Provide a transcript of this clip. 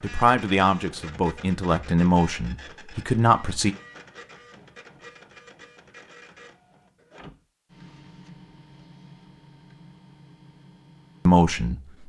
Deprived of the objects of both intellect and emotion, he could not perceive. Emotion,